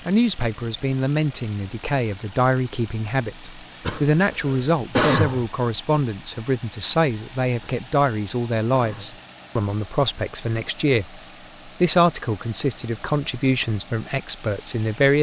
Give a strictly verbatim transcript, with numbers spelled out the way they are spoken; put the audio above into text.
A newspaper has been lamenting the decay of the diary-keeping habit, with a natural result that several correspondents have written to say that they have kept diaries all their lives, from on the prospects for next year. This article consisted of contributions from experts in the various